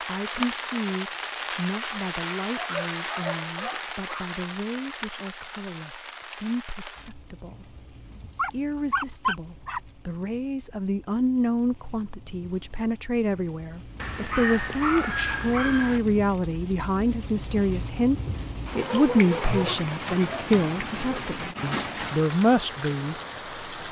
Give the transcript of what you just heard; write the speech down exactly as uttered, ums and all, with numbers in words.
I can see not by the light rays in me, but by the rays which are colorless, imperceptible, irresistible, the rays of the unknown quantity which penetrate everywhere. If there was some extraordinary reality behind his mysterious hints, it would need patience and skill to test it. There must be